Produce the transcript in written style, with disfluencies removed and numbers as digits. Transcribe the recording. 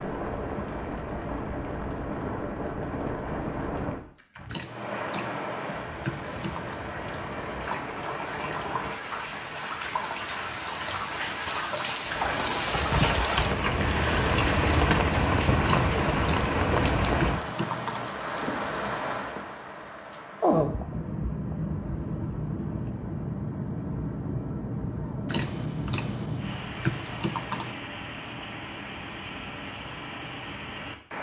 Oh,